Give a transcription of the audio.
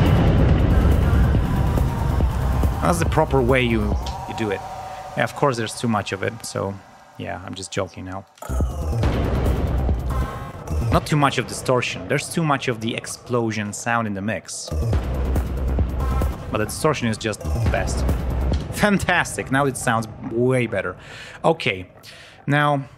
That's the proper way you do it. Yeah, of course there's too much of it, so yeah, I'm just joking now. Not too much of distortion, there's too much of the explosion sound in the mix. But the distortion is just best. Fantastic, now it sounds way better. Okay, now